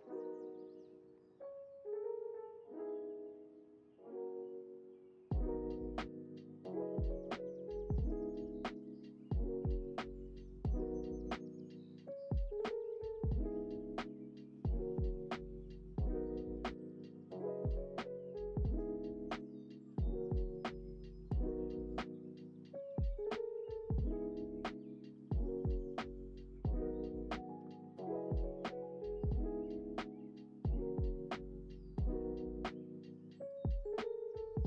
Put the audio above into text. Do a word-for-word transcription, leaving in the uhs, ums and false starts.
(no speech)